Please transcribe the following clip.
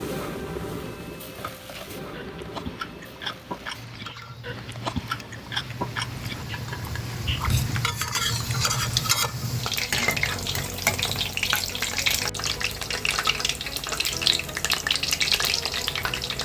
(no speech)